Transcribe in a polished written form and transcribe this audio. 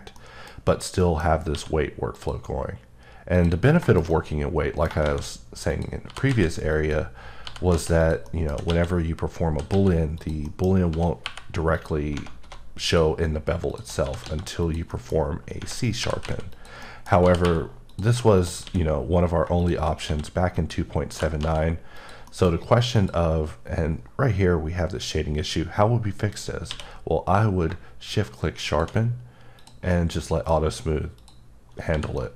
but still have this weight workflow going. And the benefit of working in weight, like I was saying in the previous area, was that, you know, whenever you perform a Boolean, the Boolean won't directly show in the bevel itself until you perform a C sharpen. However, this was, you know, one of our only options back in 2.79. So the question of, and right here we have the shading issue, how would we fix this? Well, I would shift click sharpen and just let auto smooth handle it.